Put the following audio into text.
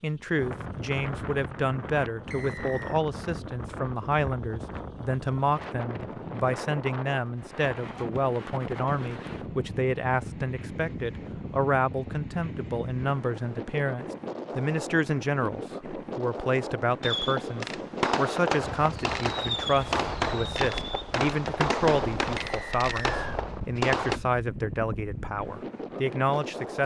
In truth, James would have done better to withhold all assistance from the Highlanders than to mock them by sending them instead of the well-appointed army which they had asked and expected, a rabble contemptible in numbers and appearance. The ministers and generals, who were placed about their persons, were such as Constantine could trust to assist and even to control these youthful sovereigns in the exercise of their delegated power. The acknowledged success